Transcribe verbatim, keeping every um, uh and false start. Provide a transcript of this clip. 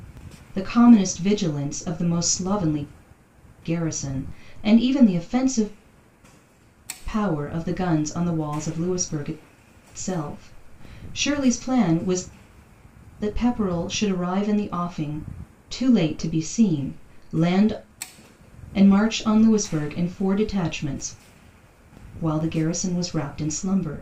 The commonest vigilance of the most slovenly garrison, and even the offensive power of the guns on the walls of Louisbourg itself. Shirley's plan was that Pepperrell should arrive in the offing too late to be seen, land and march on Louisbourg in four detachments, while the garrison was wrapped in slumber.